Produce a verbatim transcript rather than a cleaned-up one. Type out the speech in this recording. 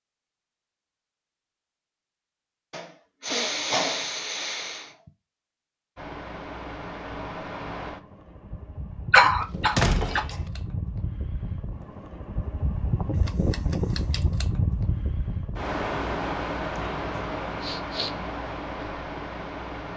(no speech)